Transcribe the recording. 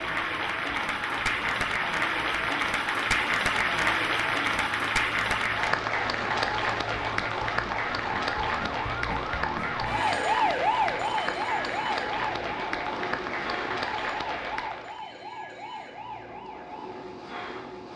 (no speech)